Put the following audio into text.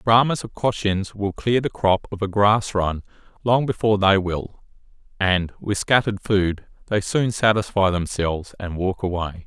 Brahmas or Koshins will clear the crop of a grass run long before they will, and, with scattered food, they soon satisfy themselves and walk away.